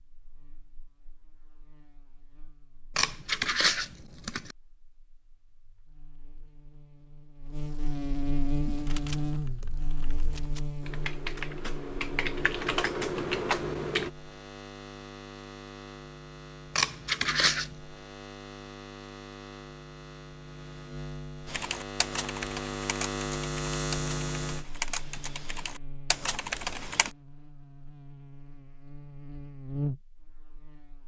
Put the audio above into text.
(no speech)